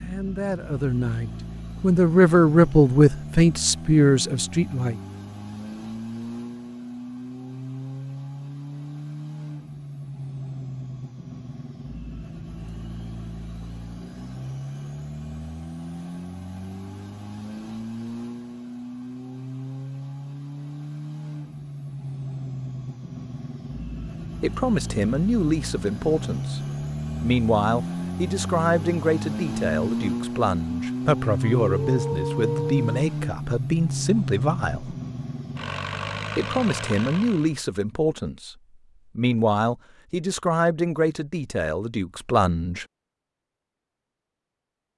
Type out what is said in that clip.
And that other night, when the river rippled with faint spears of streetlight. It promised him a new lease of importance. Meanwhile, he described in greater detail the Duke's plunge. Her bravura business with the Demon Egg Cup had been simply vile. It promised him a new lease of importance. Meanwhile, he described in greater detail the Duke's plunge.